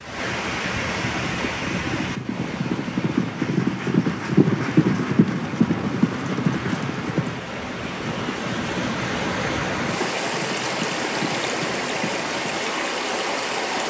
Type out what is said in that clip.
(no speech)